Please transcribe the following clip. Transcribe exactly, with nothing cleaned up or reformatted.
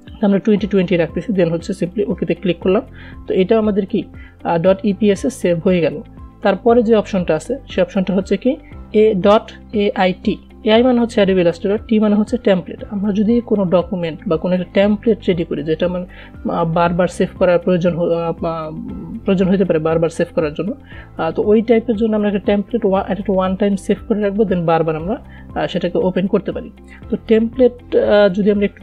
আমরা twenty twenty রাখতেছি, দেন হচ্ছে সিম্পলি ওকেতে ক্লিক করলাম। তো এটা আমাদের কি ডট ইপিএস এ সেভ হয়ে গেল। তারপরে যে অপশনটা আছে সেই অপশনটা হচ্ছে কি এ ডট এআইটি। এআই মানে হচ্ছে অ্যাডোবি ইলাস্ট্রেটর, টি মানে হচ্ছে টেমপ্লেট। আমরা যদি কোনো ডকুমেন্ট বা কোনো একটা টেমপ্লেট রেডি করি যেটা মানে বারবার সেভ করার প্রয়োজন প্রয়োজন হতে পারে বারবার সেভ করার জন্য, তো ওই টাইপের জন্য আমরা একটা টেমপ্লেট একটা ওয়ান টাইম সেভ করে রাখবো, দেন বারবার আমরা সেটাকে ওপেন করতে পারি। তো টেমপ্লেট যদি আমরা একটু